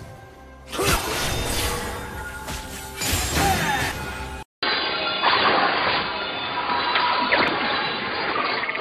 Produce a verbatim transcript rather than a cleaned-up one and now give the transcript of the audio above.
(no speech)